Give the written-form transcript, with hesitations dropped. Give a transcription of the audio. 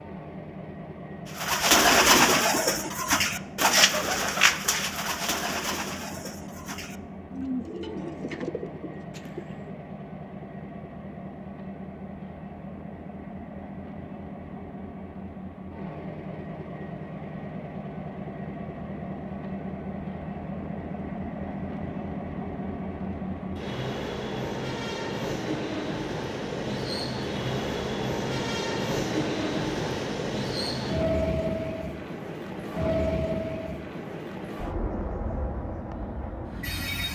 (no speech)